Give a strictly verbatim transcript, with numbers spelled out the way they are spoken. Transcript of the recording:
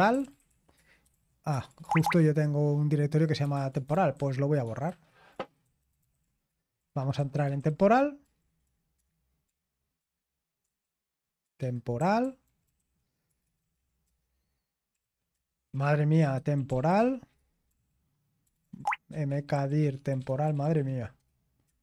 Ah, justo yo tengo un directorio que se llama temporal, pues lo voy a borrar. Vamos a entrar en temporal. Temporal. Madre mía, temporal. mkdir temporal, madre mía.